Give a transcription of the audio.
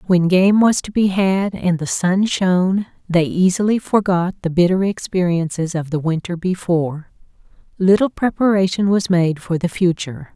When game was to be had and the sun shone, they easily forgot the bitter experiences of the winter before. Little preparation was made for the future.